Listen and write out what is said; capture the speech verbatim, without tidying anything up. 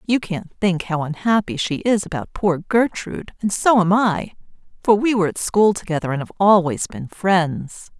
You can't think how unhappy she is about poor Gertrude, and so am I, for we were at school together and have always been friends.